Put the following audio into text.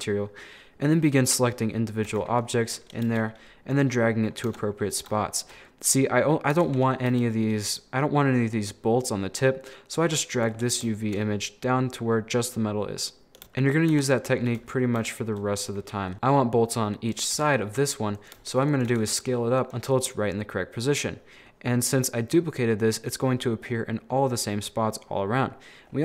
material, and then begin selecting individual objects in there and then dragging it to appropriate spots. See, I don't want any of these bolts on the tip, so I just drag this UV image down to where just the metal is. And you're going to use that technique pretty much for the rest of the time. I want bolts on each side of this one, so what I'm going to do is scale it up until it's right in the correct position. And since I duplicated this, it's going to appear in all the same spots all around. We